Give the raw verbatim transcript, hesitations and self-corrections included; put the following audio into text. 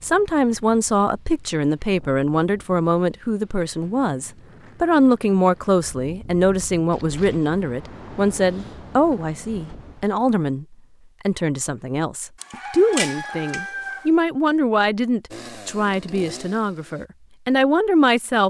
Sometimes one saw a picture in the paper and wondered for a moment who the person was. But on looking more closely and noticing what was written under it, one said, "Oh, I see, an alderman," and turned to something else. Do anything. You might wonder why I didn't try to be a stenographer. And I wonder myself